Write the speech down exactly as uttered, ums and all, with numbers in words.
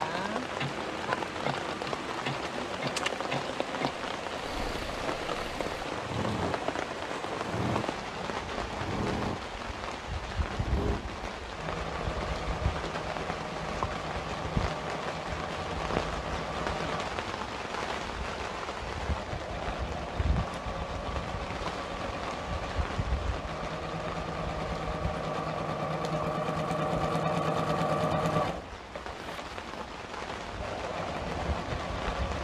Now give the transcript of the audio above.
(no speech)